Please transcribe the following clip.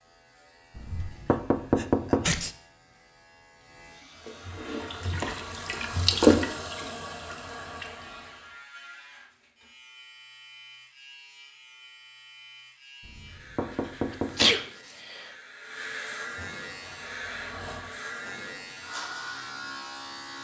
(no speech)